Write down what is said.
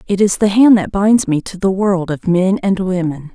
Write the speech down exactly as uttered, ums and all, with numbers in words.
It is the hand that binds me to the world of men and women.